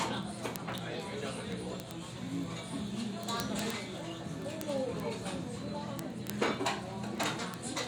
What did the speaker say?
(no speech)